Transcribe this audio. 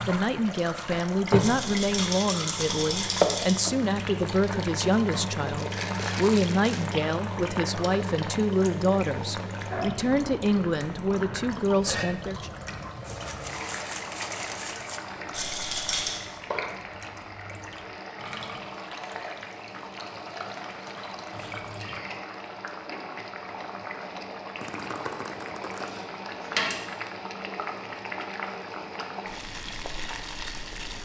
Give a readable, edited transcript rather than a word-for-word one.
The Nightingale family did not remain long in Italy, and soon after the birth of his youngest child, William Nightingale, with his wife and 2 little daughters, returned to England, where the 2 girls spent their childhood.